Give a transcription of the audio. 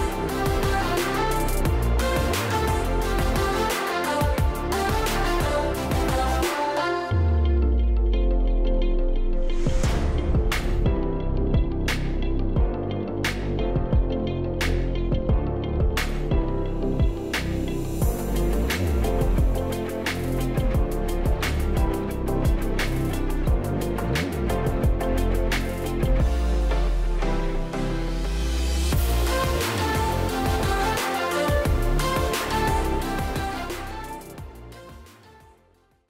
(no speech)